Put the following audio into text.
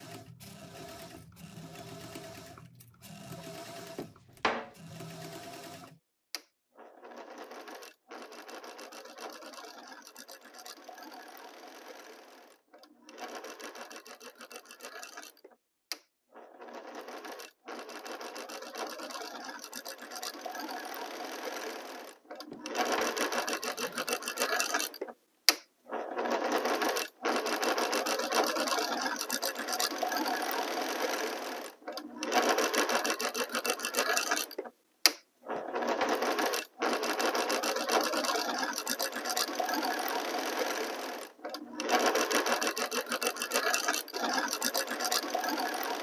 (no speech)